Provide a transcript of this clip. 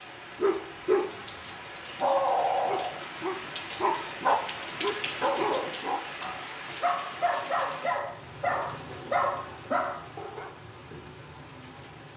(no speech)